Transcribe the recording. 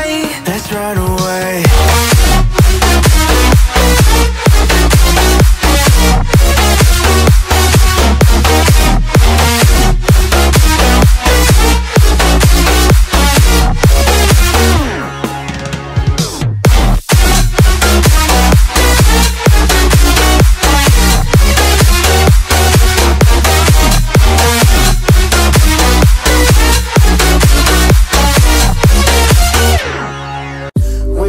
Let's run away.